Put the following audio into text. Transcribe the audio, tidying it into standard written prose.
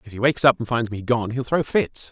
If he wakes up and finds me gone, he'll throw fits.